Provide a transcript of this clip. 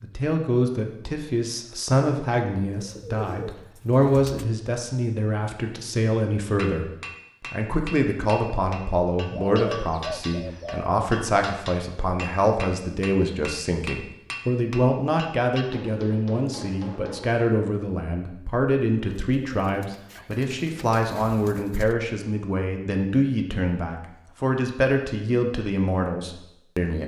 The tale goes that Tiphys, son of Agnias, died, nor was it his destiny thereafter to sail any further. And quickly they called upon Apollo, lord of prophecy, and offered sacrifice upon the health as the day was just sinking. For they dwelt not gathered together in one city, but scattered over the land, parted into 3 tribes. But if she flies onward and perishes midway, then do ye turn back, for it is better to yield to the immortals.